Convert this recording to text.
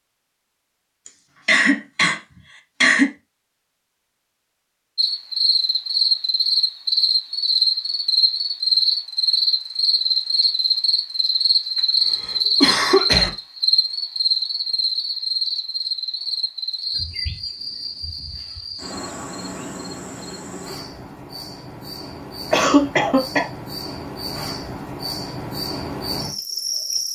(no speech)